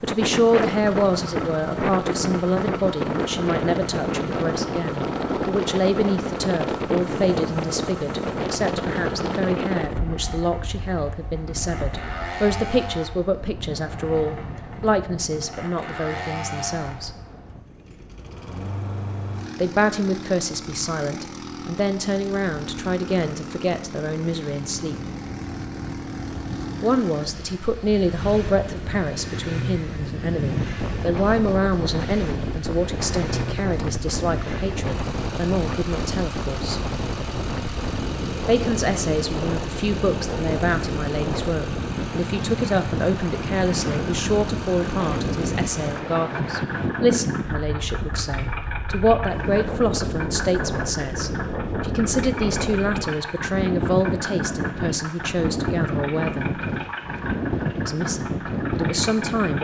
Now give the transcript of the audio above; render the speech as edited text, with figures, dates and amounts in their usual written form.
but to be sure the hair was, as it were, a part of some beloved body which she might never touch or caress again, but which lay beneath the turf, all faded and disfigured, except perhaps the very hair from which the lock she held had been dissevered, whereas the pictures were but pictures after all, likenesses, but not the very things themselves. They bade him with curses be silent, and then, turning round, tried again to forget their own misery in sleep. One was that he put nearly the whole breadth of Paris between him and an enemy, though why Morin was an enemy, and to what extent he carried his dislike or hatred, Clement could not tell, of course. Bacon's Essays were one of the few books that lay about in my lady's room, and if you took it up and opened it carelessly, it was sure to fall apart into his essay on gardens. Listen, her ladyship would say, to what that great philosopher and statesman says. She considered these two latter as betraying a vulgar taste in the person who chose to gather or wear them. It was a missing, and it was some time